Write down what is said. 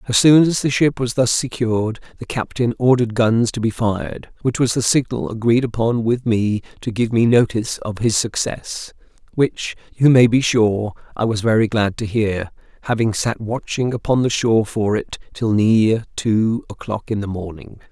As soon as the ship was thus secured, the captain ordered guns to be fired, which was the signal agreed upon with me to give me notice of his success, which, you may be sure, I was very glad to hear, having sat watching upon the shore for it till near 2 o'clock in the morning.